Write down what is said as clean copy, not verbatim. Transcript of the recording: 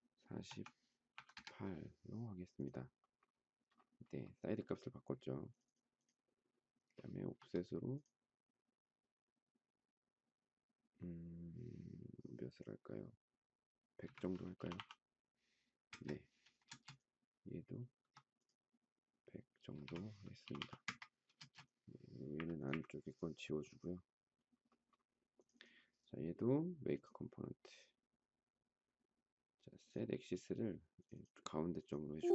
48로 하겠습니다. 네, 사이드 값을 바꿨죠. 그 다음에 옵셋으로 몇을 할까요? 100 정도 할까요? 네, 얘도 100 정도 했습니다. 네, 얘는 안쪽에 건 지워주고요. 자, 얘도 메이크 컴포넌트. 자, 셋 엑시스를 가운데 점으로 해주고